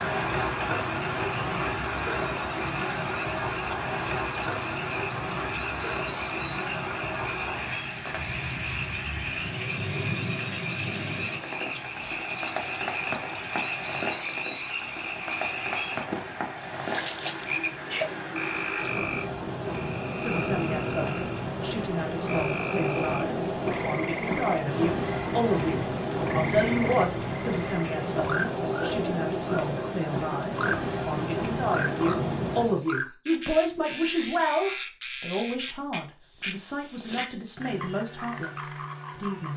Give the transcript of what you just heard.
said the semi-answer, shooting out its long, slanted eyes. I'm getting tired of you. All of you. I'll tell you what, said the semi-answer, shooting out its long, snail's eyes. I'm getting tired of you. All of you. You boys might wish as well. They all wished hard, for the sight was enough to dismay the most heartless. Good evening.